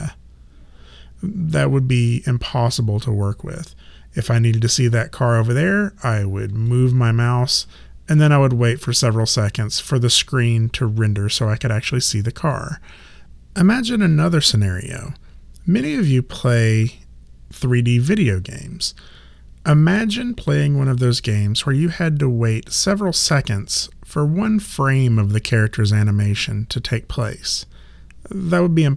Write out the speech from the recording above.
that would be impossible to work with. If I needed to see that car over there, I would move my mouse, and then I would wait for several seconds for the screen to render so I could actually see the car. Imagine another scenario. Many of you play 3D video games. Imagine playing one of those games where you had to wait several seconds for one frame of the character's animation to take place. That would be impossible.